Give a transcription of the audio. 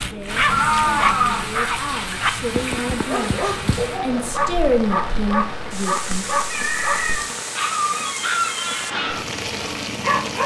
sitting on a bench and staring at him with